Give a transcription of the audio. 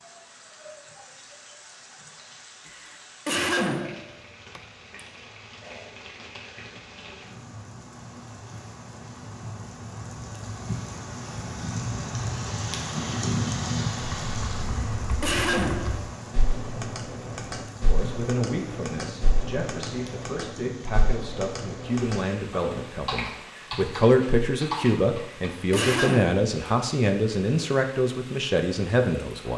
Within a week from this, Jeff received the first big packet of stuff from the Cuban Land Development Company, with colored pictures of Cuba and fields of bananas and haciendas and insurrectos with machetes and heaven knows what.